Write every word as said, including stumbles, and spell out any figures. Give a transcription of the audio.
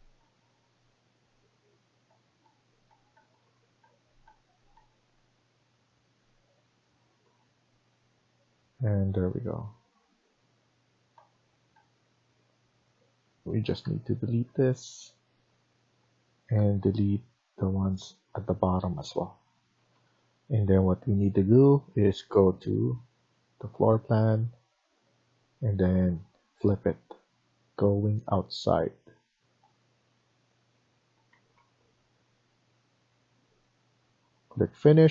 And there we go. We just need to delete this and delete the ones at the bottom as well. And then what we need to do is go to the floor plan and then flip it going outside. Click finish.